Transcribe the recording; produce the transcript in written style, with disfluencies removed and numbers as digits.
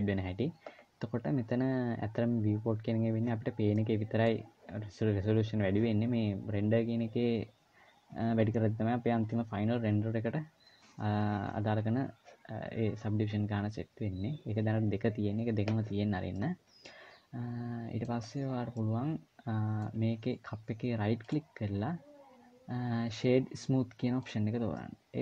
වෙන හැටි. එතකොට මෙතන ඇත්තටම viewport කියන එක වෙන්නේ අපිට පේන එකේ විතරයි resolution වැඩි වෙන්නේ. මේ render කියන එකේ වැඩි කරද්දි තමයි අපේ අන්තිම final render එකට අදාළ කරන ඒ subdivision ගාන set වෙන්නේ. ඒක දැනට දෙක තියෙන. ඒක දෙකම තියෙන්න අරින්න. ඊට පස්සේ ඔයාලට පුළුවන් මේකේ cup එකේ right click කරලා shade smooth කියන option එක තෝරන්න.